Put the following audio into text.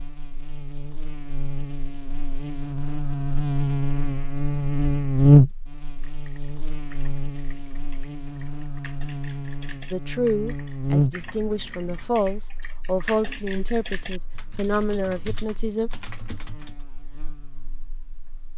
The true, as distinguished from the false, or falsely interpreted, phenomena of hypnotism?